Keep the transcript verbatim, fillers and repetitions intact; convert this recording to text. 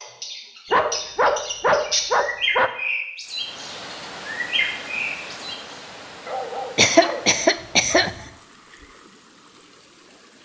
(no speech)